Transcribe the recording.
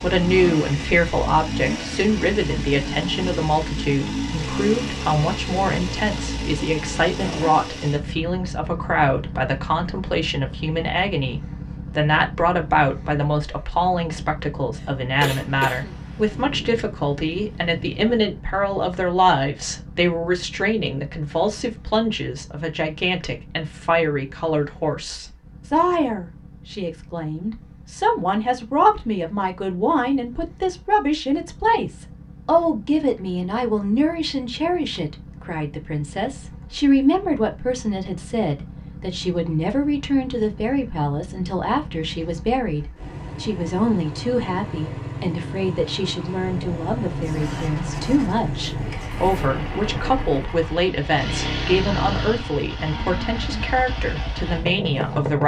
What a new and fearful object soon riveted the attention of the multitude, and proved how much more intense is the excitement wrought in the feelings of a crowd by the contemplation of human agony than that brought about by the most appalling spectacles of inanimate matter. With much difficulty, and at the imminent peril of their lives, they were restraining the convulsive plunges of a gigantic and fiery-colored horse. "Sire," she exclaimed, "someone has robbed me of my good wine and put this rubbish in its place." "Oh, give it me, and I will nourish and cherish it," cried the princess. She remembered what Percinet had said, that she would never return to the fairy palace until after she was buried. She was only too happy, and afraid that she should learn to love the fairy prince too much. Over which, coupled with late events, gave an unearthly and portentous character to the mania of the